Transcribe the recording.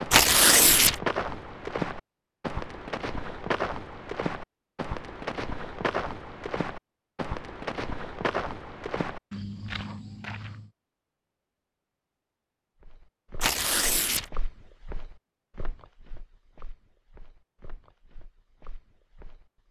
(no speech)